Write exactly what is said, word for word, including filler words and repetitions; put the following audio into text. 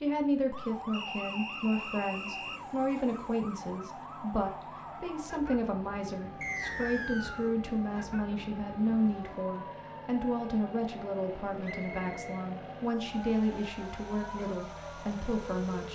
She had neither kith nor kin, nor friends, nor even acquaintances, but, being something of a miser, scraped and screwed to amass money she had no need for, and dwelt in a wretched little apartment in a back slum, whence she daily issued to work little and pilfer much.